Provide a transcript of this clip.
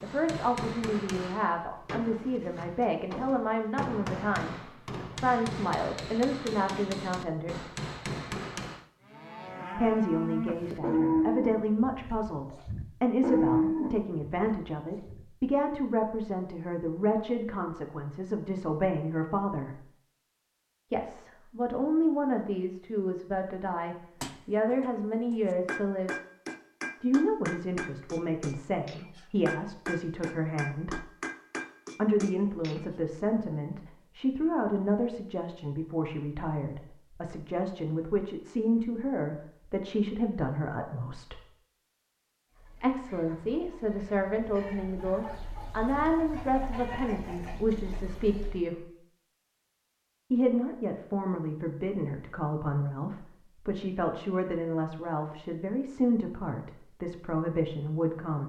The first opportunity you have, undeceive him, I beg, and tell him I am nothing of the kind." Franz smiled. An instant after, the Count entered. Pansy only gazed at her, evidently much puzzled, and Isabel, taking advantage of it, began to represent to her the wretched consequences of disobeying her father. "Yes, but only one of these two is about to die. The other has many years to live." "Do you know what his interest will make him say?" he asked as he took her hand. Under the influence of this sentiment, she threw out another suggestion before she retired, a suggestion with which it seemed to her that she should have done her utmost. "Excellency," said a servant, opening the door, "a man in the dress of a penitent wishes to speak to you." He had not yet formally forbidden her to call upon Ralph, but she felt sure that unless Ralph should very soon depart, this prohibition would come.